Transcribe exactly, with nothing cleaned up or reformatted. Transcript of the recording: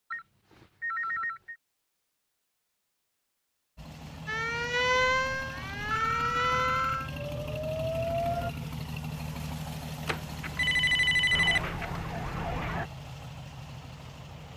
(no speech)